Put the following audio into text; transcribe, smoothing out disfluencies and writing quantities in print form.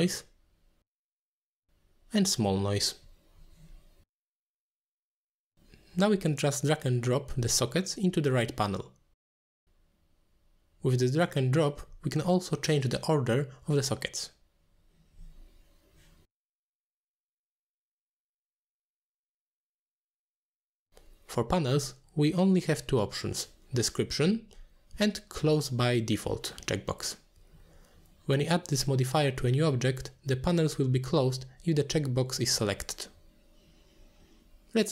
and small noise. Now we can just drag and drop the sockets into the right panel. With the drag and drop, we can also change the order of the sockets. For panels, we only have two options: description and close by default checkbox. When you add this modifier to a new object, the panels will be closed if the checkbox is selected.